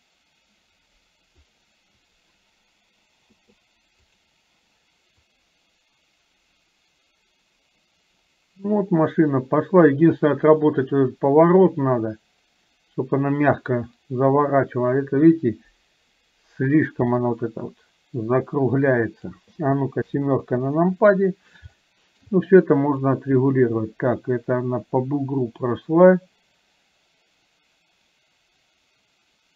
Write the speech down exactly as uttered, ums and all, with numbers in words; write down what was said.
Вот машина пошла. Единственное, отработать этот поворот надо, чтобы она мягко заворачивала. Это, видите, слишком она вот это вот закругляется. А ну-ка, семерка на нампаде. Ну, все это можно отрегулировать. Так, это она по бугру прошла.